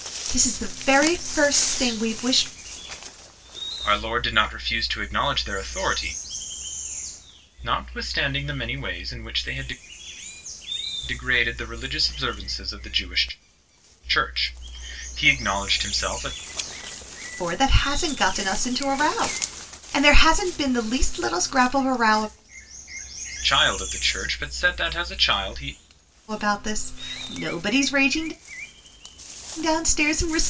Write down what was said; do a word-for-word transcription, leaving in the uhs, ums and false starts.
This is the very first thing we've wished. Our Lord did not refuse to acknowledge their authority, notwithstanding the many ways in which they had de degraded the religious observances of the Jewish Church. He acknowledged himself a for that hasn't gotten us into a row, and there hasn't been the least little scrap of a row. Child of the Church, but said that as a child he about this. Nobody's raging downstairs and